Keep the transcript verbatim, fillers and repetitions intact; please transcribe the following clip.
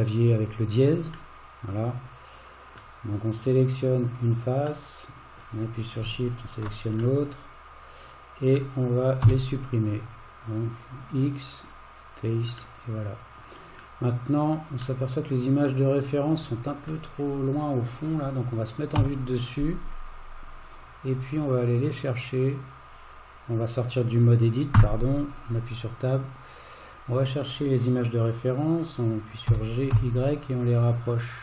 clavier avec le dièse. Voilà. Donc on sélectionne une face, on appuie sur Shift, on sélectionne l'autre et on va les supprimer. Donc X, Face, et voilà. Maintenant on s'aperçoit que les images de référence sont un peu trop loin au fond là, donc on va se mettre en vue de dessus et puis on va aller les chercher. On va sortir du mode Edit, pardon, on appuie sur Tab. On va chercher les images de référence, on appuie sur G, Y et on les rapproche.